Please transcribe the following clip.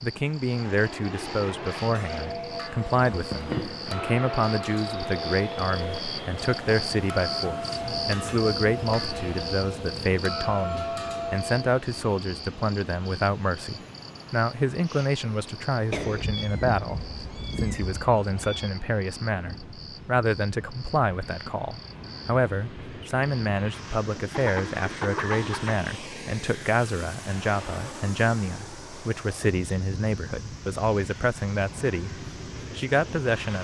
The king being thereto disposed beforehand, complied with them, and came upon the Jews with a great army, and took their city by force, and slew a great multitude of those that favored Ptolemy, and sent out his soldiers to plunder them without mercy. Now his inclination was to try his fortune in a battle, since he was called in such an imperious manner, rather than to comply with that call. However, Simon managed public affairs after a courageous manner, and took Gazara and Joppa and Jamnia, which were cities in his neighborhood, was always oppressing that city. She got possession of